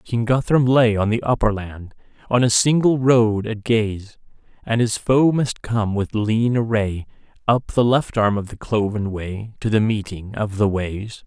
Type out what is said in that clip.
King Guthrum lay on the upper land, on a single road at gaze, and his foe must come with lean array up the left arm of the cloven way to the meeting of the ways.